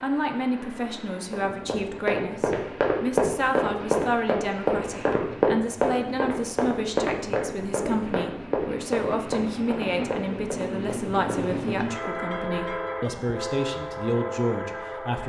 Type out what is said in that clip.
Unlike many professionals who have achieved greatness, Mr. Southard was thoroughly democratic and displayed none of the snobbish tactics with his company, which so often humiliate and embitter the lesser lights of a theatrical company. Westbury Station to the Old George after